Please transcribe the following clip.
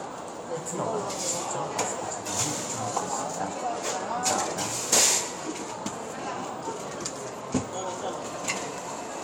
(no speech)